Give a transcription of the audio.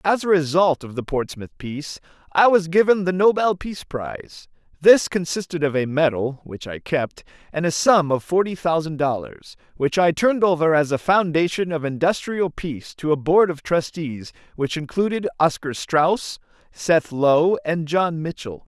As a result of the Portsmouth Peace, I was given the Nobel Peace Prize. This consisted of a medal, which I kept, and a sum of $40,000, which I turned over as a foundation of industrial peace to a board of trustees which included Oscar Strauss, Seth Low, and John Mitchell.